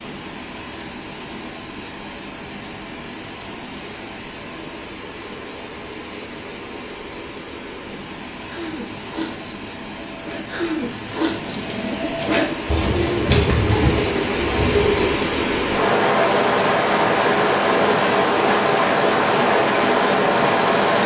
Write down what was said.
(no speech)